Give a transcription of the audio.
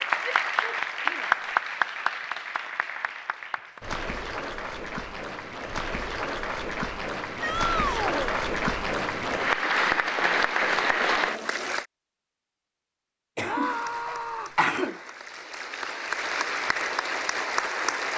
(no speech)